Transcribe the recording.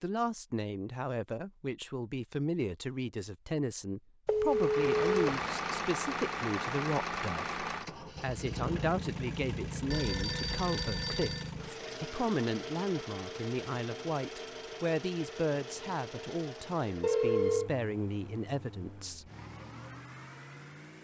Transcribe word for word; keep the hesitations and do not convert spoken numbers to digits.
The last named, however, which will be familiar to readers of Tennyson, probably alludes specifically to the rock dove, as it undoubtedly gave its name to Culver Cliff, a prominent landmark in the Isle of Wight, where these birds have at all times been sparingly in evidence.